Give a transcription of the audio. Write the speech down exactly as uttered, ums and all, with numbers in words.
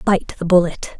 Bite the bullet.